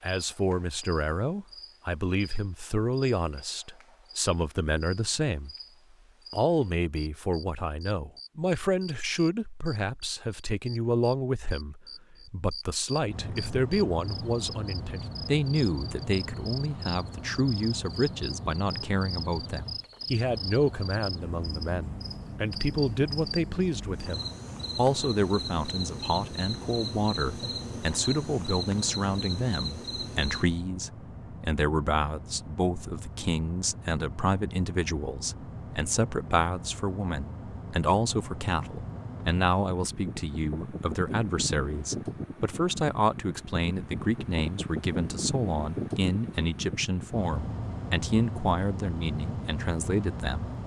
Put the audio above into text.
As for Mr. Arrow, I believe him thoroughly honest. Some of the men are the same. All may be, for what I know. My friend should, perhaps, have taken you along with him, but the slight, if there be one, was unintentional. They knew that they could only have the true use of riches by not caring about them. He had no command among the men, and people did what they pleased with him. Also there were fountains of hot and cold water, and suitable buildings surrounding them, and trees, and there were baths both of the kings and of private individuals, and separate baths for women, and also for cattle. And now I will speak to you of their adversaries. But first I ought to explain that the Greek names were given to Solon in an Egyptian form, and he inquired their meaning and translated them.